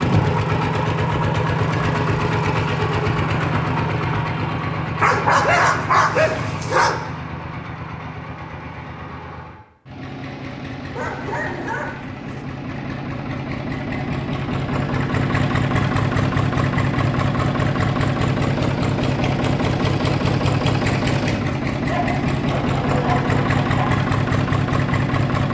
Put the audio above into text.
(no speech)